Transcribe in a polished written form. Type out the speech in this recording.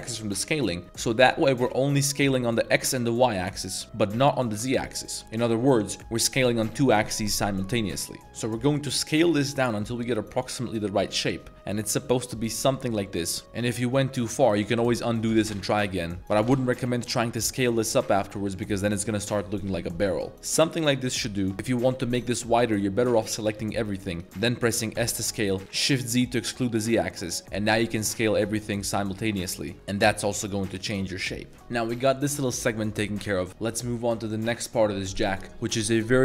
axis from the scaling, so that way we're only scaling on the X and the Y axis, but not on the Z axis. In other words, we're scaling on 2 axes simultaneously. So we're going to scale this down until we get approximately the right shape, and it's supposed to be something like this. And if you went too far, you can always undo this and try again, but I wouldn't recommend trying to scale this up afterwards, because then it's going to start looking like a barrel. Something like this should do. If you want to make this wider, you're better off selecting everything, then pressing S to scale, Shift Z to exclude the Z axis, and now you can scale everything simultaneously, and that's also going to change your shape. Now we got this little segment taken care of. Let's move on to the next part of this jack, which is a very